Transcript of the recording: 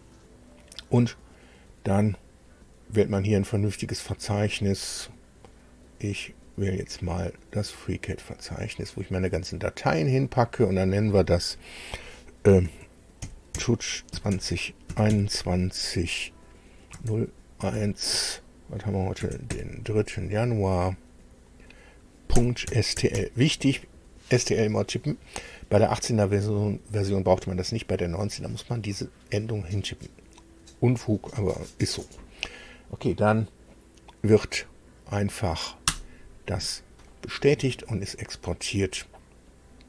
Und dann wählt man hier ein vernünftiges Verzeichnis. Ich wähle jetzt mal das FreeCAD-Verzeichnis, wo ich meine ganzen Dateien hinpacke, und dann nennen wir das Tutsch 2021 01, was haben wir heute, den 3. Januar, .stl. Wichtig, STL immer tippen. Bei der 18er Version brauchte man das nicht, bei der 19er muss man diese Endung hintippen. Unfug, aber ist so. Okay, dann wird einfach das bestätigt und ist exportiert